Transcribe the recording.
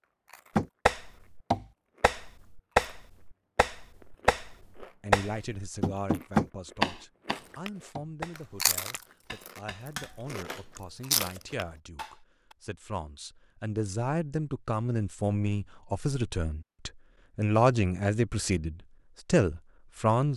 And he lighted his cigar at Vampa's torch. I informed them at the hotel that I had the honor of crossing the line here, Duke, said Franz, and desired them to come and inform me of his return and lodging as they proceeded. Still, Franz